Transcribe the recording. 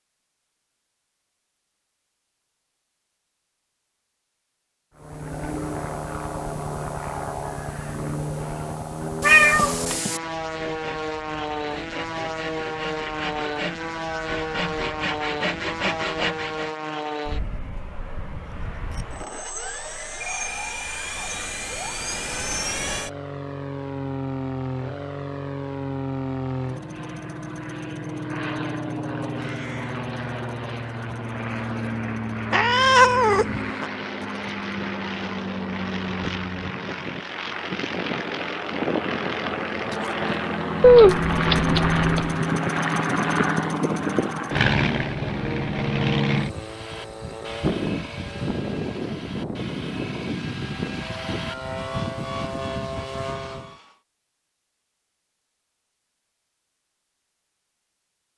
(no speech)